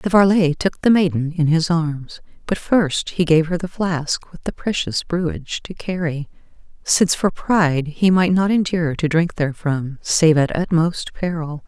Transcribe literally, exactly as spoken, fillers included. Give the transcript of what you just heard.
The varlet took the maiden in his arms, but first he gave her the flask with the precious brewage to carry, since for pride he might not endure to drink therefrom, save at utmost peril.